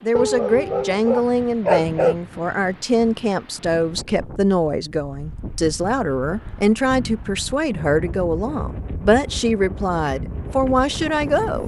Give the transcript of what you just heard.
There was a great jangling and banging, for our tin camp stoves kept the noise going. Mrs. Louderer and tried to persuade her to go along, but she replied, "For why should I go?